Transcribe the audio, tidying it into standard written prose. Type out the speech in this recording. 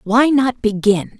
Why not begin?